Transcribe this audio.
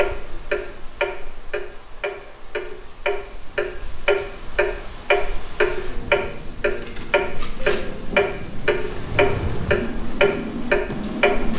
(no speech)